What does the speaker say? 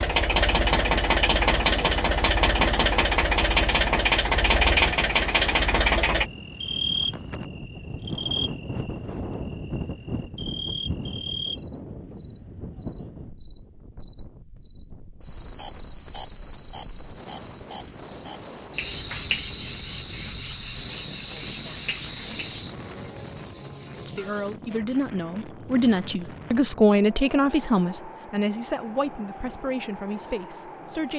The Earl either did not know or did not choose. Sir Gascoigne had taken off his helmet, and as he sat wiping the perspiration from his face, Sir